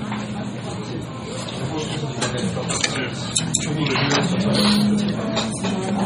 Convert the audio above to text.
(no speech)